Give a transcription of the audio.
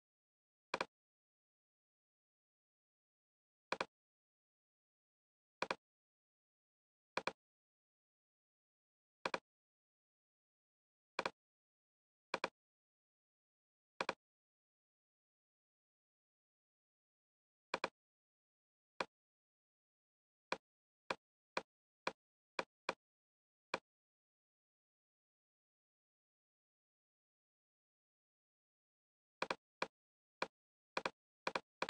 (no speech)